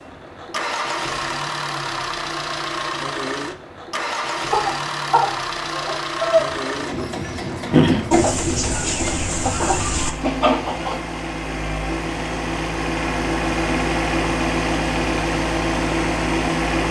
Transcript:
(no speech)